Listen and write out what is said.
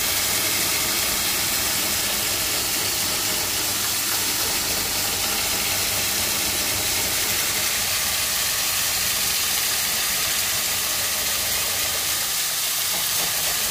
(no speech)